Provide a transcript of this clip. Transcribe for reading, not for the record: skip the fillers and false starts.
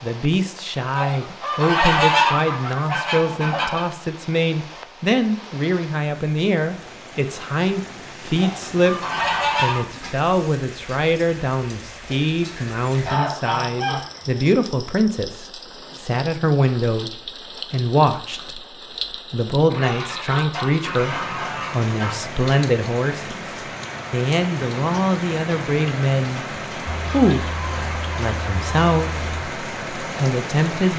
The beast shied, opened its wide nostrils and tossed its mane. Then, rearing high up in the air, its hind feet slipped, and it fell with its rider down the steep mountainside. The beautiful princess sat at her window and watched the bold knights trying to reach her on their splendid horse. The end of all the other brave men who, like himself, had attempted